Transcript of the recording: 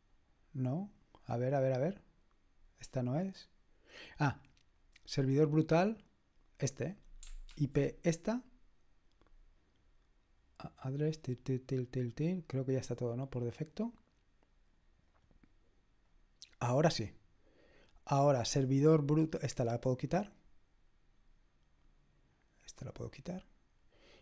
No, a ver. Esta no es. Ah, servidor brutal, este. IP esta. Address, creo que ya está todo, ¿no? Por defecto. Ahora sí. Ahora, servidor brutal, esta la puedo quitar. Esta la puedo quitar.